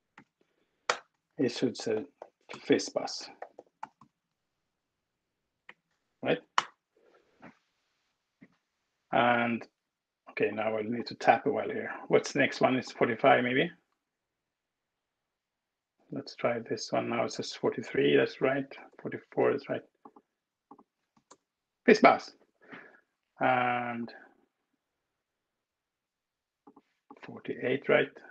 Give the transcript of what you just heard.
it should say FizzBuzz, right? And okay, now I need to tap a while here. What's the next one? It's 45 maybe. Let's try this one now. It says 43, that's right. 44 is right. FizzBuzz. And 48, right?